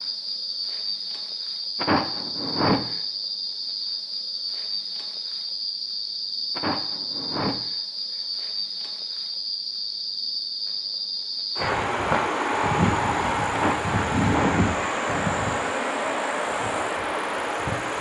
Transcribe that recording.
(no speech)